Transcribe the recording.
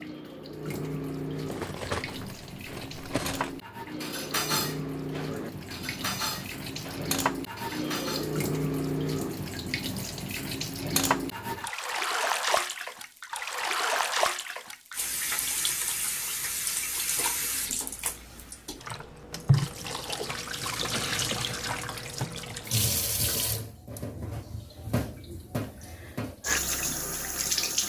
(no speech)